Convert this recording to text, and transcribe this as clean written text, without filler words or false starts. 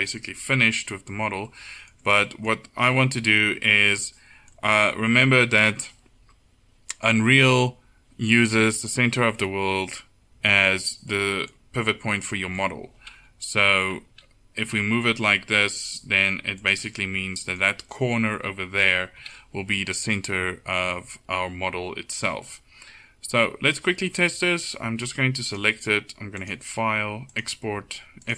basically finished with the model. But what I want to do is remember that Unreal uses the center of the world as the pivot point for your model. So if we move it like this, then it basically means that that corner over there will be the center of our model itself. So let's quickly test this. I'm just going to select it. I'm going to hit File, Export,